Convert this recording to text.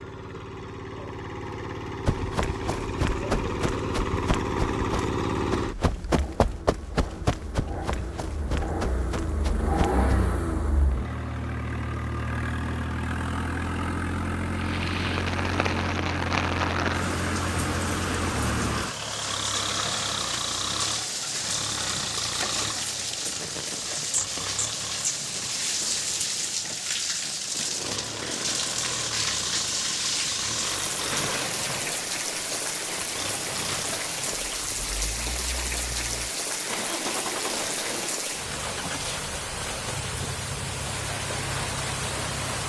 (no speech)